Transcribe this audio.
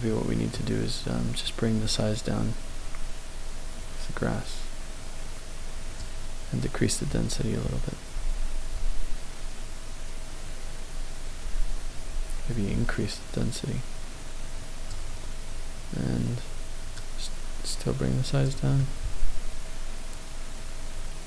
What we need to do is just bring the size down of the grass and decrease the density a little bit. Maybe increase the density and still bring the size down.